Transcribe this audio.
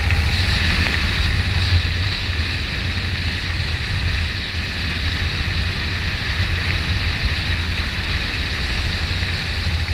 (no speech)